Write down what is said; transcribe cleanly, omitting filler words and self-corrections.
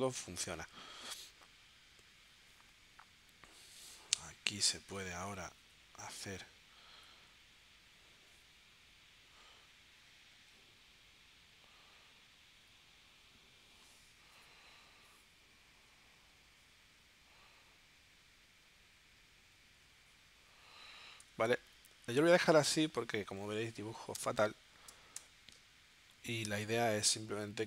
funciona. Aquí se puede ahora hacer vale. Yo lo voy a dejar así porque, como veréis, dibujo fatal y la idea es simplemente